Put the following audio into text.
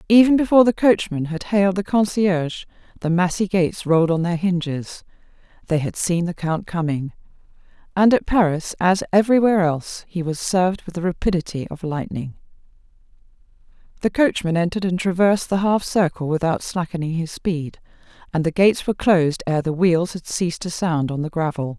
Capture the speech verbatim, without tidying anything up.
Even before the coachman had hailed the concierge, the massy gates rolled on their hinges. They had seen the Count coming. And at Paris, as everywhere else, he was served with the rapidity of lightning. The coachman entered and traversed the half-circle without slackening his speed, and the gates were closed ere the wheels had ceased to sound on the gravel.